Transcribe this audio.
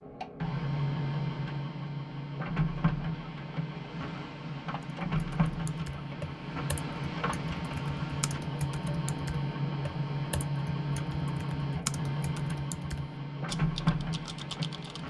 (no speech)